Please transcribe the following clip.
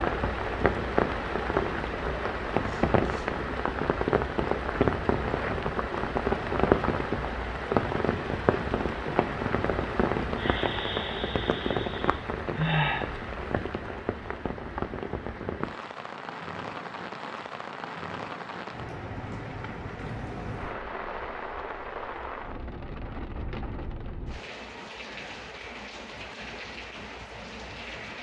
(no speech)